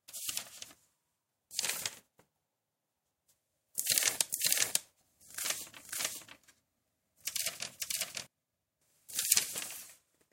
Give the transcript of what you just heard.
(no speech)